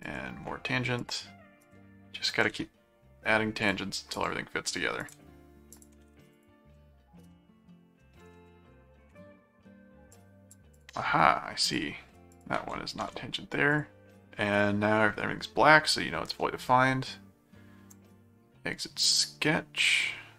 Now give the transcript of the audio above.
And more tangent. Just gotta keep adding tangents until everything fits together. Aha, I see. That one is not tangent there. And now everything's black, so you know it's fully defined. Exit sketch.